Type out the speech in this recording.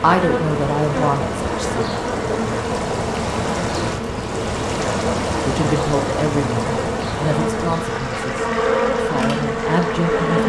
I don't know that I want such things, which have been told to everyone, and of its consequences, following abject